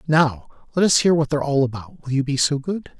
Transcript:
Now, let us hear what they're all about. Will you be so good?